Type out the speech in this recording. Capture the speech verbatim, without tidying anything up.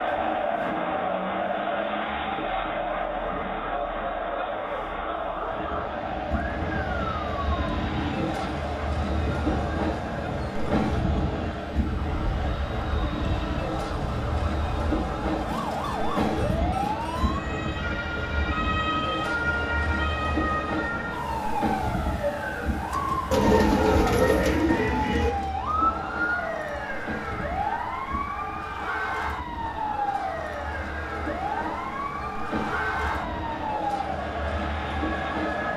(no speech)